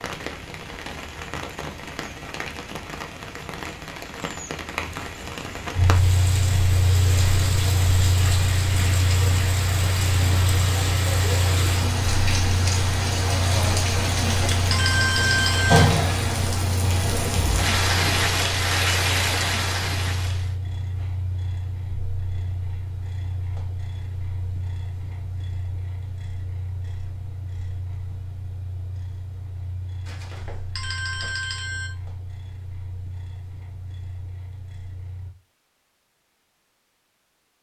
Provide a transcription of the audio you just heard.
(no speech)